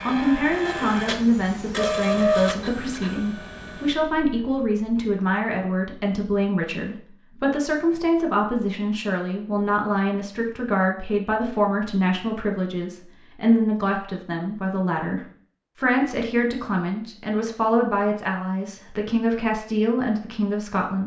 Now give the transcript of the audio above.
On comparing the conduct and events of this reign with those of the preceding, we shall find equal reason to admire Edward and to blame Richard; but the circumstance of opposition surely will not lie in the strict regard paid by the former to national privileges, and the neglect of them by the latter. France adhered to Clement, and was followed by its allies, the king of Castile and the king of Scotland.